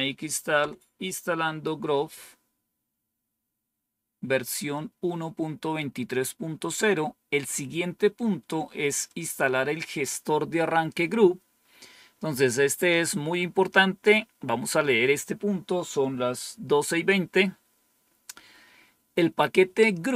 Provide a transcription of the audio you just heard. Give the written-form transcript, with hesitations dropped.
instalando Grove versión 1.23.0. El siguiente punto es instalar el gestor de arranque Groove. Entonces este es muy importante. Vamos a leer este punto, son las 12:20. El paquete Groove